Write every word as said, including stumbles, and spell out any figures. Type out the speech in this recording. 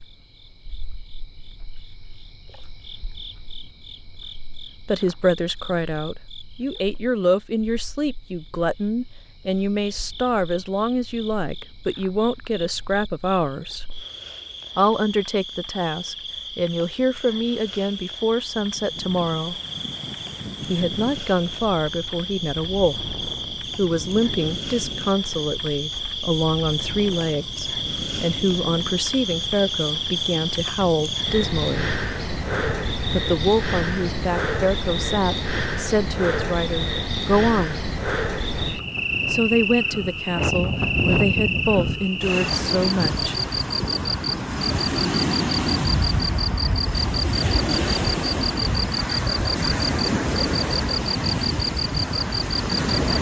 But his brothers cried out, "You ate your loaf in your sleep, you glutton, and you may starve as long as you like, but you won't get a scrap of ours. I'll undertake the task, and you'll hear from me again before sunset tomorrow." He had not gone far before he met a wolf, who was limping disconsolately along on three legs, and who, on perceiving Ferko, began to howl dismally. But the wolf on whose back Ferko sat said to its rider, "Go on." So they went to the castle where they had both endured so much.